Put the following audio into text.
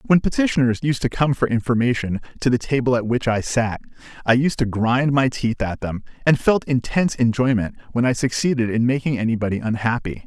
When petitioners used to come for information to the table at which I sat, I used to grind my teeth at them and felt intense enjoyment when I succeeded in making anybody unhappy.